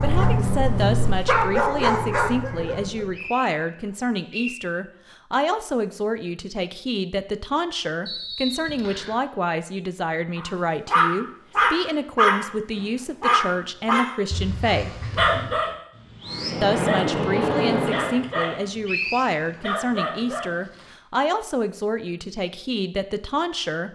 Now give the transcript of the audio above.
But having said thus much briefly and succinctly as you required concerning Easter, I also exhort you to take heed that the tonsure, concerning which likewise you desired me to write to you, be in accordance with the use of the Church and the Christian faith. Thus much briefly and succinctly as you required concerning Easter, I also exhort you to take heed that the tonsure,